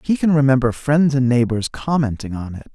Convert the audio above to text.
He can remember friends and neighbors commenting on it.